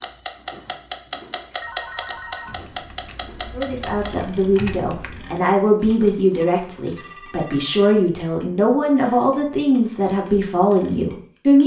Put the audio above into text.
Throw this out of the window, and I will be with you directly. But be sure you tell no one of all the things that have befallen you.